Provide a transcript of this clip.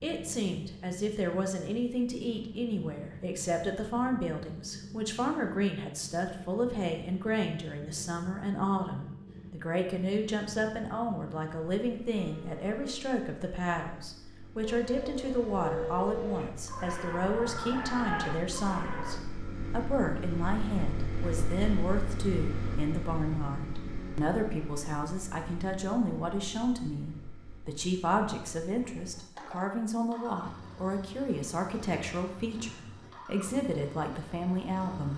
It seemed as if there wasn't anything to eat anywhere except at the farm buildings, which Farmer Green had stuffed full of hay and grain during the summer and autumn. The gray canoe jumps up and onward like a living thing at every stroke of the paddles, which are dipped into the water all at once as the rowers keep time to their songs. A bird in my hand was then worth two in the barnyard. In other people's houses I can touch only what is shown to me. The chief objects of interest, carvings on the wall, or a curious architectural feature, exhibited like the family album.